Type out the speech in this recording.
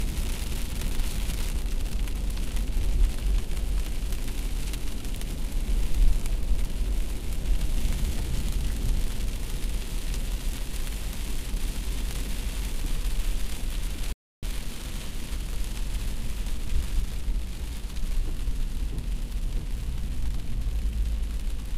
(no speech)